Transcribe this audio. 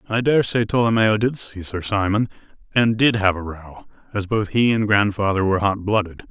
I dare say Tolomeo did see Sir Simon, and did have a row, as both he and grandfather were hot-blooded.